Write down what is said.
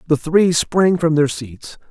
The three sprang from their seats,